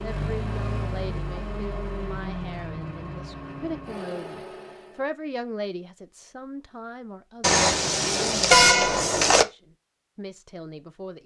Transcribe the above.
Every young lady may feel my hair in this critical moment. For every young lady has at some time or other Miss Tilney before the